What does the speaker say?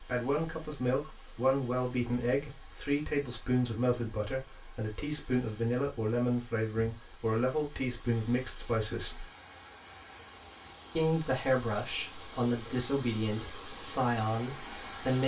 Add 1 cup of milk, 1 well-beaten egg, 3 tablespoons of melted butter, and a teaspoon of vanilla or lemon flavoring, or a level teaspoon of mixed spices. The hairbrush on the disobedient scion, then